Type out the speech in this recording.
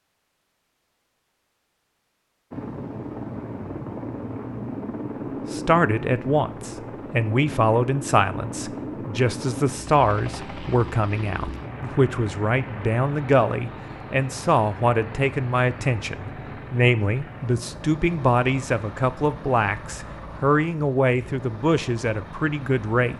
started at once, and we followed in silence, just as the stars were coming out, which was right down the gully, and saw what had taken my attention, namely, the stooping bodies of a couple of blacks hurrying away through the bushes at a pretty good rate.